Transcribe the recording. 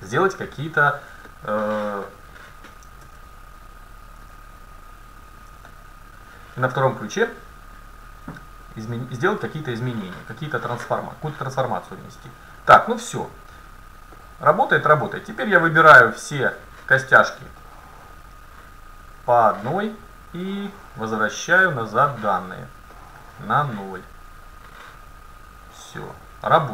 сделать какие-то на втором ключе сделать какие-то изменения, какую-то трансформацию внести. Так, ну все. Работает. Теперь я выбираю все костяшки по одной и возвращаю назад данные на 0. Все, работает.